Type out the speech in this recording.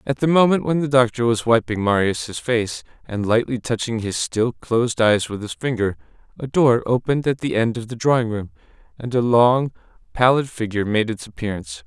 At the moment when the doctor was wiping Marius's face and lightly touching his still closed eyes with his finger, a door opened at the end of the drawing-room, and a long, pallid figure made its appearance.